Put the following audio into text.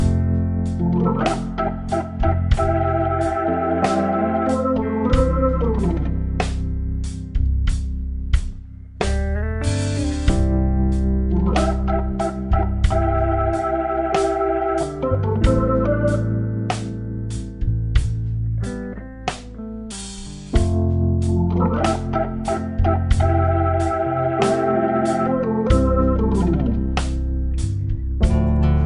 (no speech)